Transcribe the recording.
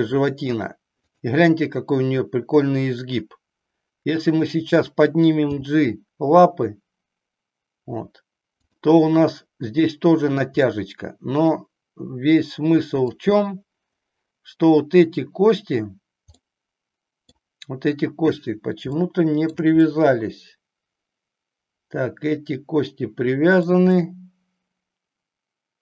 животина. И гляньте, какой у нее прикольный изгиб. Если мы сейчас поднимем G лапы, вот, то у нас здесь тоже натяжечка. Но весь смысл в чем? Что вот эти кости почему-то не привязались. Так, эти кости привязаны.